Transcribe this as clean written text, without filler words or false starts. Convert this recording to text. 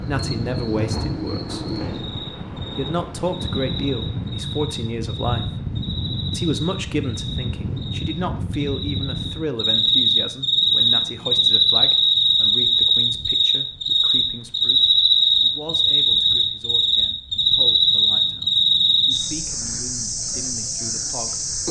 Natty never wasted words. He had not talked a great deal in his 14 years of life, but he was much given to thinking. She did not feel even a thrill of enthusiasm when Natty hoisted a flag and wreathed the Queen's picture with creeping spruce. He was able to grip his oars again and pull for the lighthouse, whose beacon loomed dimly through the fog.